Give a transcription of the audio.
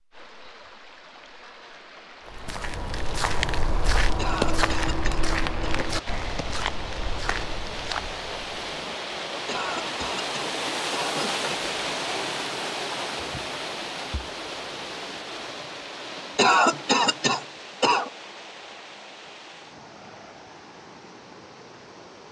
(no speech)